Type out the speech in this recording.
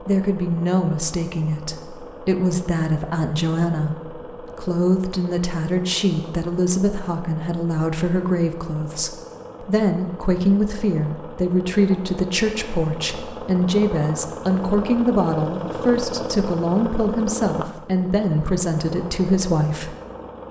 There could be no mistaking it. It was that of Aunt Joanna, clothed in the tattered sheet that Elizabeth Hockin had allowed for her grave clothes. Then, quaking with fear, they retreated to the church porch, and Jabez, uncorking the bottle, first took a long pull himself, and then presented it to his wife.